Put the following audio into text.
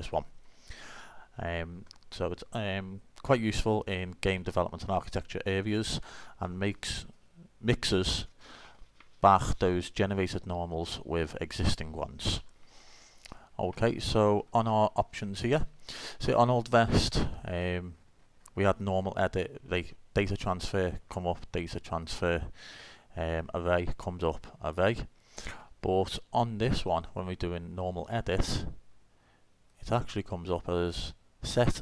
this one. So it's quite useful in game development and architecture areas, and mixes back those generated normals with existing ones. Okay, so on our options here, so on Old West, we had normal edit, like data transfer come up, data transfer array comes up, array. But on this one, when we're doing normal edit, it actually comes up as set